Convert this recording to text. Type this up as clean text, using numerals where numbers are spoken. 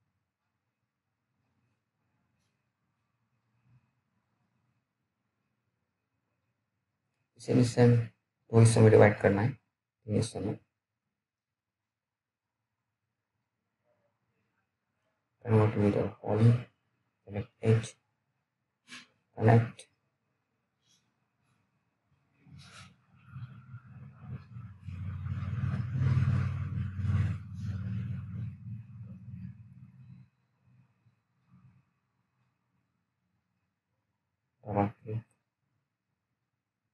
इसे निश्चय दो हिस्सों में डिवाइड करना है, 3 हिस्सों में convert with a poly, select edge, connect, double click,